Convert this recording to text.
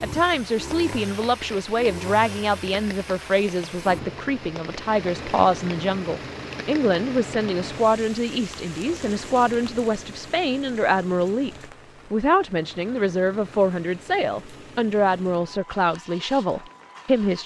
At times, her sleepy and voluptuous way of dragging out the ends of her phrases was like the creeping of a tiger's paws in the jungle. England was sending a squadron to the East Indies and a squadron to the west of Spain under Admiral Leake, without mentioning the reserve of 400 sail under Admiral Sir Cloudesley Shovel. Him his